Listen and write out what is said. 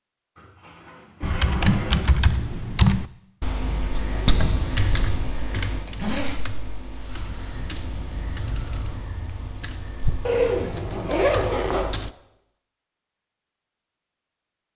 (no speech)